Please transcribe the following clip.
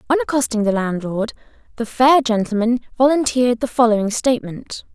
On accosting the landlord, the fair gentleman volunteered the following statement.